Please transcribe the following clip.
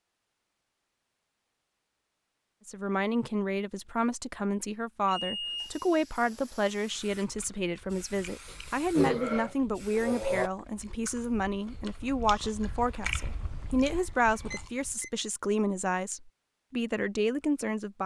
Reminding Kinraid of his promise to come and see her father took away part of the pleasure she had anticipated from his visit. I had met with nothing but wearing apparel and some pieces of money and a few watches in the forecastle. He knit his brows with a fierce, suspicious gleam in his eyes. Be that her daily concerns of